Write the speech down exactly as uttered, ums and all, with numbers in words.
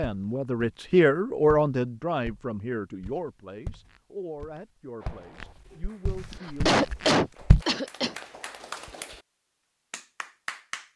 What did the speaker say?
And whether it's here or on the drive from here to your place or at your place, you will feel